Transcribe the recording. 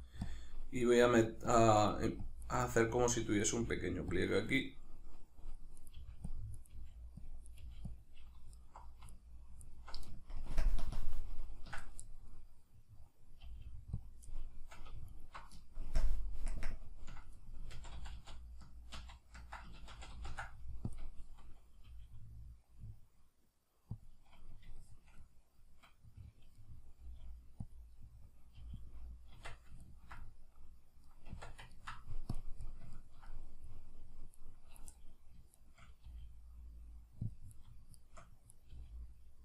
Y voy a hacer como si tuviese un pequeño pliegue aquí.